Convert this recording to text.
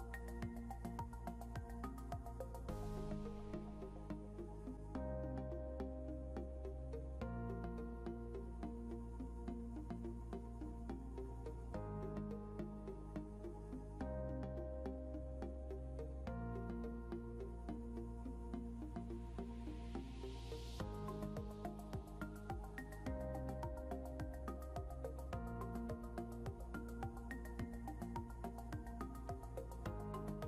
(no speech)